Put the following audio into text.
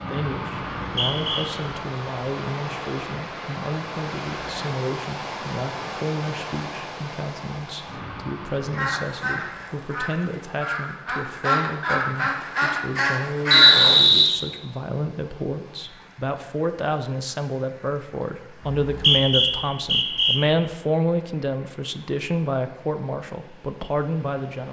Danish, long accustomed to live illustration and unprinted simulation, can now conform their speech and countenance to a present necessity, or pretend attachment to a form of government which they generally regarded with such violent abhorrence. About 4,000 assembled at Burford, under the command of Thompson, a man formerly condemned for sedition by a court-martial, but pardoned by the general.